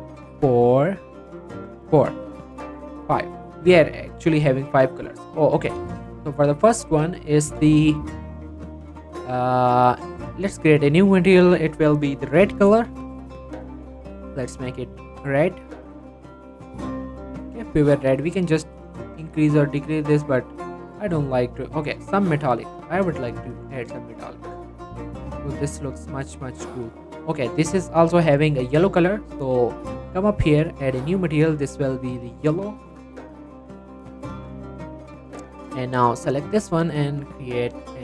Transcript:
4, 4, 5. We are actually having 5 colors. Oh, okay. So for the first one is the let's create a new material. It will be the red color. Let's make it red. If we were red, we can just increase or decrease this, but I don't like to. Okay, some metallic. I would like to add some metallic. So this looks much cool. Okay, this is also having a yellow color. So come up here, add a new material. This will be the yellow. And now select this one and create